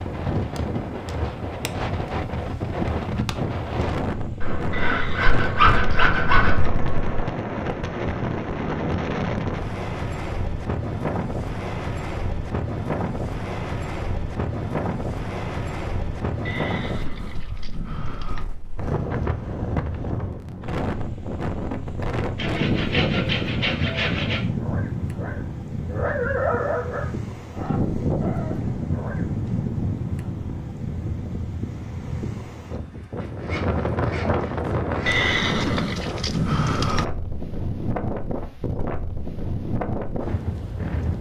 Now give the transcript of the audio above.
(no speech)